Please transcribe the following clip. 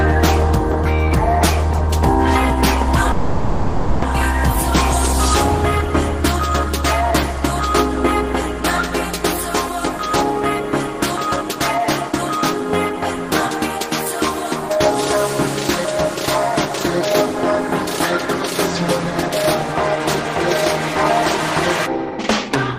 (no speech)